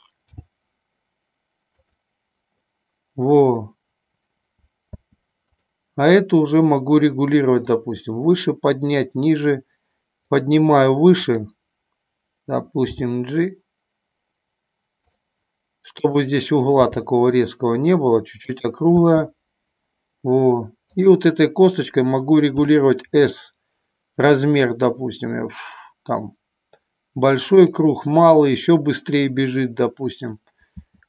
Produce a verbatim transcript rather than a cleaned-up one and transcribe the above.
Во. А это уже могу регулировать, допустим, выше поднять, ниже. Поднимаю выше, допустим, G. Чтобы здесь угла такого резкого не было, чуть-чуть округлая. Во. И вот этой косточкой могу регулировать S. Размер, допустим, там большой круг, малый, еще быстрее бежит, допустим.